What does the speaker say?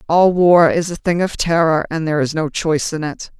All war is a thing of terror, and there is no choice in it.